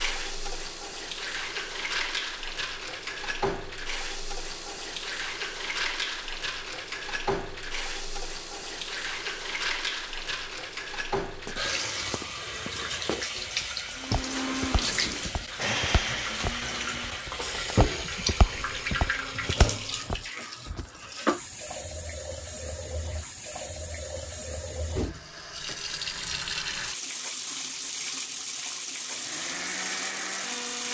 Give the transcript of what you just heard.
(no speech)